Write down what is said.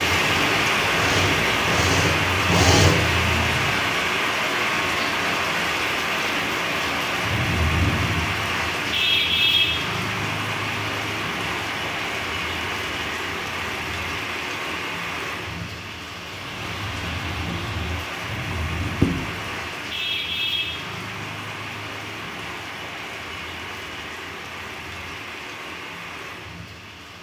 (no speech)